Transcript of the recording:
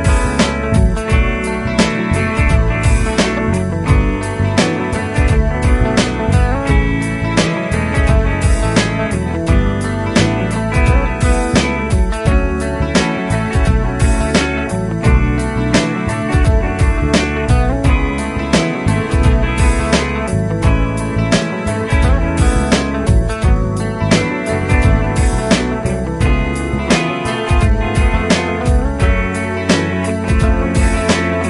(no speech)